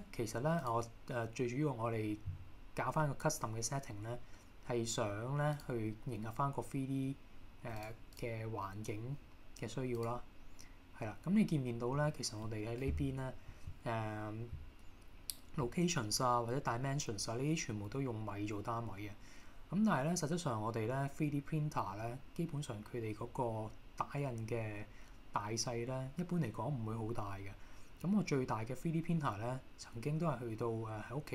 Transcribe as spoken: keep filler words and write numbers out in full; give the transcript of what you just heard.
其實咧我誒、呃、最主要我哋搞翻個 custom 嘅 setting 咧，係想咧去迎合翻個 three D 誒嘅環境嘅需要啦。係啦，咁你見唔見到咧？其實我哋喺呢邊咧誒、呃、locations 啊或者 dimensions 啊呢啲全部都用米做單位嘅。咁但係咧，實質上我哋咧 three D printer 咧，基本上佢哋嗰個打印嘅大細咧，一般嚟講唔會好大嘅。咁我最大嘅 three D printer 咧，曾經都係去到誒喺屋企